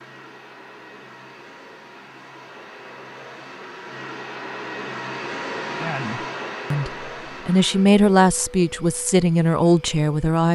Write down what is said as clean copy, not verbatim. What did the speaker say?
And as she made her last speech, was sitting in her old chair with her eyes